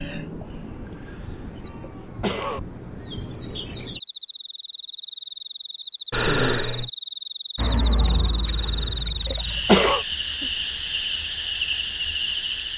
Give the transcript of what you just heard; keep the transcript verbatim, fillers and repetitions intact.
(no speech)